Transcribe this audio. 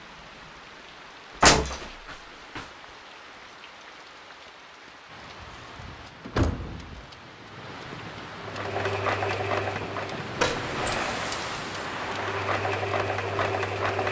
(no speech)